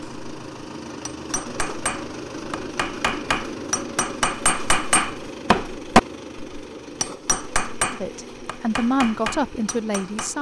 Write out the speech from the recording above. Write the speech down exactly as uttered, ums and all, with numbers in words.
And the man got up into a lady's side.